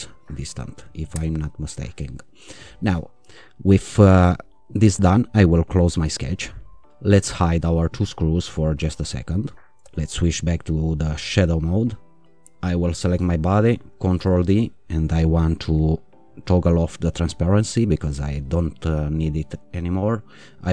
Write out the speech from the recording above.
distant, if I'm not mistaken. Now, with this done, I will close my sketch. Let's hide our 2 screws for just a second. Let's switch back to the shadow mode. I will select my body, Ctrl D, and I want to toggle off the transparency because I don't need it anymore.